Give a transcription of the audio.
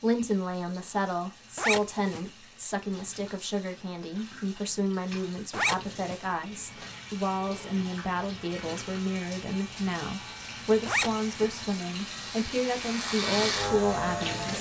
Linton lay on the settle, sole tenant, sucking a stick of sugar candy and pursuing my movements with apathetic eyes. The walls and the embattled gables were mirrored in the canal, where the swans were swimming. I peered up into the old cool avenues,